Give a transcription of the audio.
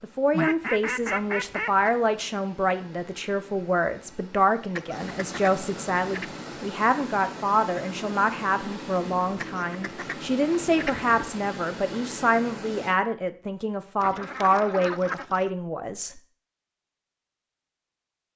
The four young faces on which the firelight shone brightened at the cheerful words, but darkened again as Jo said sadly, "We haven't got father, and shall not have him for a long time." She didn't say perhaps never, but each silently added it, thinking of father far away where the fighting was.